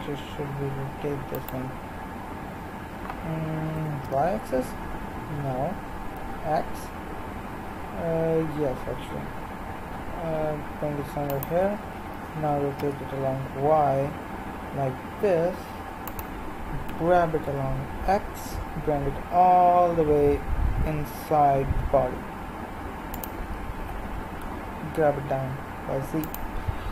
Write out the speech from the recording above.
just should we locate this one? Y-axis? No. X? Yes, actually. Bring it somewhere here. Now rotate it along Y like this. Grab it along X. Bring it all the way inside the body. Grab it down by Z.